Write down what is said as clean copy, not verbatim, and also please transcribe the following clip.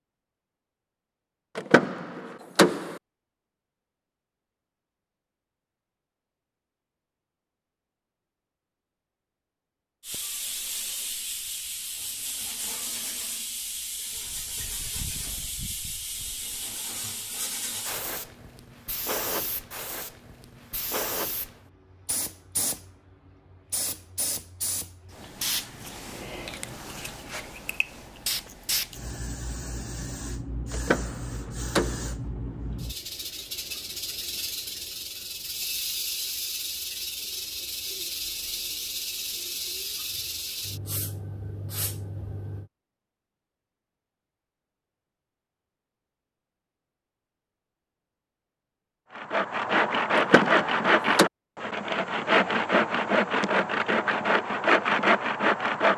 (no speech)